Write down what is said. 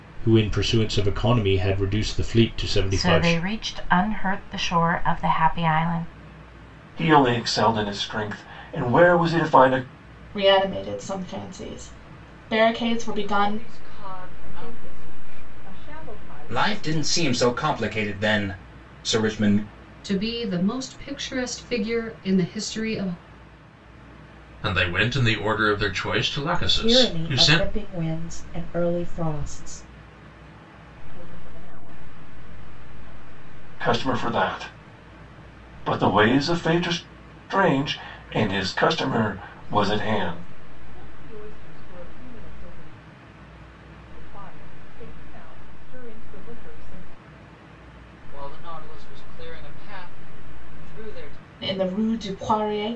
who in pursuance of economy had reduced the fleet to 75 ships. So they reached unhurt the shore of the Happy Island. He only excelled in his strength, and where was he to find a... Reanimated some fancies. Barricades were begun. Life didn't seem so complicated then, Sir Richmond. To be the most picturesque figure in the history of... And they went in the order of their choice to Lachesis, who sent... Tyranny of whipping winds and early frosts. Customer for that. But the ways of fate are strange, and his customer was at hand. While the Nautilus was clearing a path through their... In the Rue du Poirier,